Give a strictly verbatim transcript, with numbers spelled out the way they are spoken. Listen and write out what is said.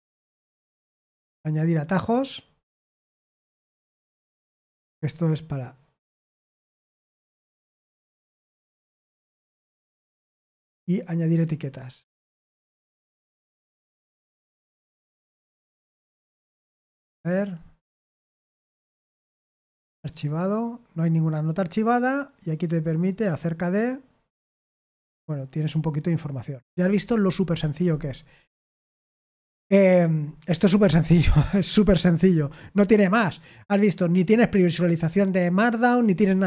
Añadir atajos. Esto es para y añadir etiquetas. A ver. Archivado. No hay ninguna nota archivada y aquí te permite acerca de... Bueno, tienes un poquito de información. Ya has visto lo súper sencillo que es. Eh, esto es súper sencillo, es súper sencillo. No tiene más. Has visto, ni tienes previsualización de Markdown, ni tienes nada.